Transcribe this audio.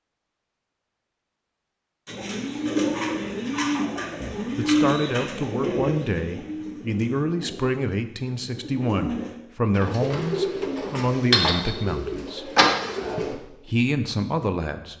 It started out to work one day in the early spring of 1861 from their homes among the Olympic Mountains. He and some other lads